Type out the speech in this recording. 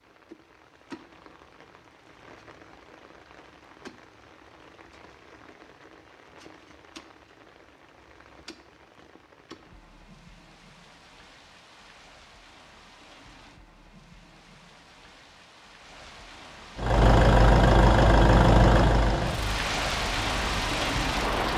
(no speech)